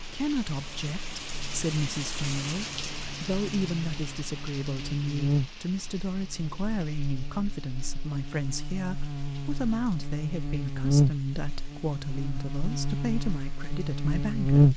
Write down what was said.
"Cannot object," said Mrs. Fenway, "though even that is disagreeable to me, to Mr. Dorrit's inquiring in confidence of my friends here what amount they have been accustomed at quarterly intervals to pay to my credit at my bank.